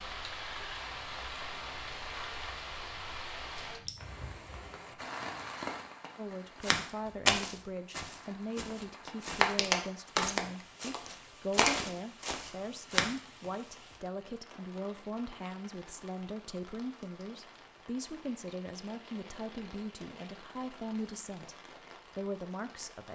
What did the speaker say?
Forward toward the farther end of the bridge, and made ready to keep the way against the enemy. Golden hair, fair skin, white, delicate, and well-formed hands with slender, tapering fingers, these were considered as marking the type of beauty and of high family descent. They were the marks of